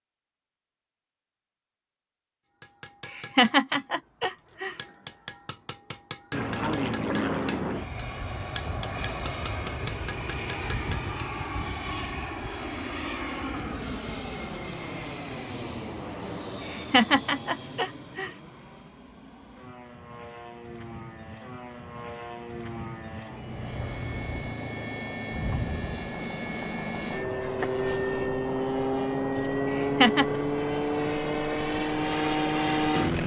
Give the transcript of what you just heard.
(no speech)